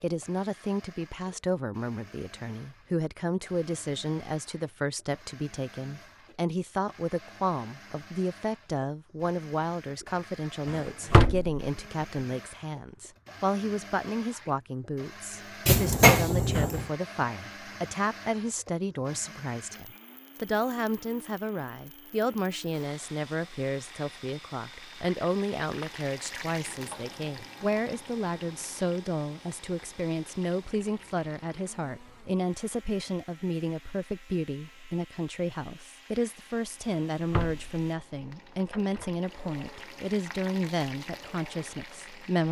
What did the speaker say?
"It is not a thing to be passed over," murmured the attorney, who had come to a decision as to the first step to be taken, and he thought with a qualm of the effect of one of Wilder's confidential notes getting into Captain Lake's hands. While he was buttoning his walking boots, with his feet on the chair before the fire, a tap at his study door surprised him. "The Dulhamptons have arrived. The old Marchioness never appears till 3 o'clock, and only out in the carriage twice since they came." Where is the laggard so dull as to experience no pleasing flutter at his heart in anticipation of meeting a perfect beauty in a country house? It is the first tin that emerge from nothing and commencing in a point. It is during them that consciousness, memory,